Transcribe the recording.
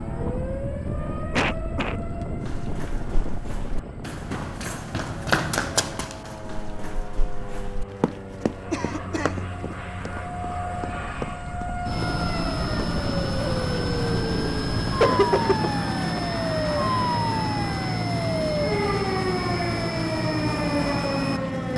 (no speech)